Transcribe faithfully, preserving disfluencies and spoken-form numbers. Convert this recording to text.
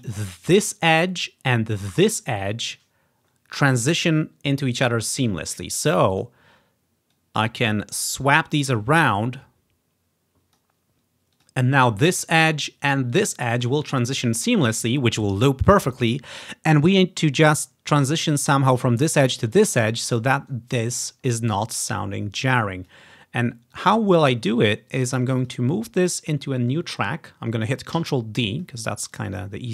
this edge and this edge transition into each other seamlessly. So I can swap these around, and now this edge and this edge will transition seamlessly, which will loop perfectly, and we need to just transition somehow from this edge to this edge so that this is not sounding jarring. And how will I do it is I'm going to move this into a new track. I'm going to hit Control D because that's kind of the